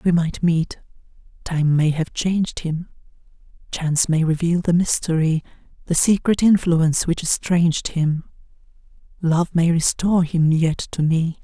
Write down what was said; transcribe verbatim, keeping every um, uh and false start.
we might meet. Time may have changed him. Chance may reveal the mystery, the secret influence which estranged him. Love may restore him yet to me.